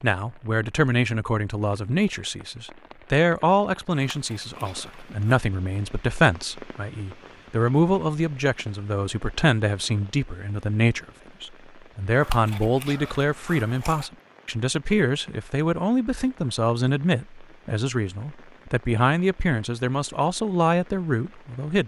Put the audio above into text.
Now, where determination according to laws of nature ceases, there all explanation ceases also, and nothing remains but defense, i.e., the removal of the objections of those who pretend to have seen deeper into the nature of things, and thereupon boldly declare freedom impossible. Action disappears if they would only bethink themselves and admit, as is reasonable, that behind the appearances there must also lie at their root, although hidden,